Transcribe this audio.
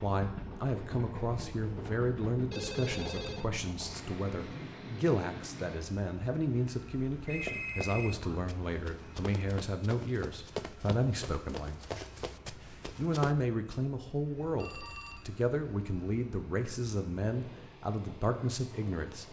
Why, I have come across here varied learned discussions of the questions as to whether Gilax, that is men, have any means of communication. As I was to learn later, the Mahars have no ears, not any spoken language. You and I may reclaim a whole world. Together we can lead the races of men out of the darkness of ignorance